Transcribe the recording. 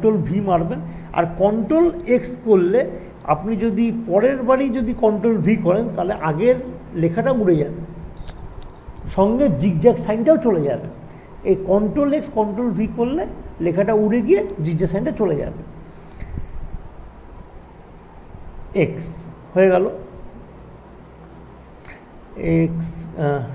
Control V মারবেন, আর control x করলে আপনি যদি পরের বারই যদি কন্ট্রোল ভি করেন তাহলে আগের লেখাটা উড়ে যাবে, সঙ্গে জিগজ্যাগ সাইনটাও চলে যাবে। এই কন্ট্রোল এক্স কন্ট্রোল ভি করলে লেখাটা উড়ে গিয়ে জিগজ্যাগ সাইনটা চলে যাবে। এক্স হয়ে গেল, এক্স